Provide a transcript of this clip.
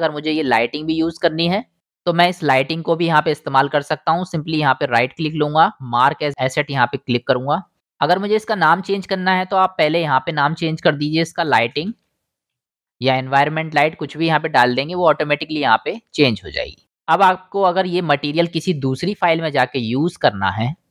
अगर मुझे ये लाइटिंग भी यूज़ करनी है तो मैं इस लाइटिंग को भी यहाँ पे इस्तेमाल कर सकता हूँ। सिंपली यहाँ पे राइट क्लिक लूँगा, मार्क एज एसेट यहाँ पे क्लिक करूँगा। अगर मुझे इसका नाम चेंज करना है तो आप पहले यहाँ पे नाम चेंज कर दीजिए इसका लाइटिंग या एनवायरनमेंट लाइट, कुछ भी यहाँ पे डाल देंगे, वो ऑटोमेटिकली यहाँ पे चेंज हो जाएगी। अब आपको अगर ये मटेरियल किसी दूसरी फाइल में जाके यूज़ करना है